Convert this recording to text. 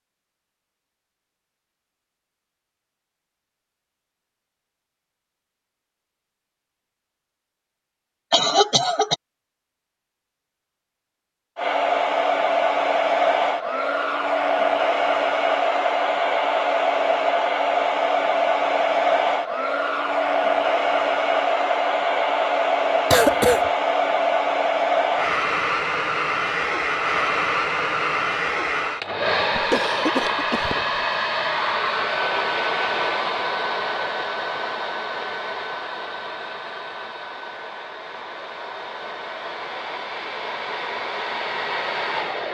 (no speech)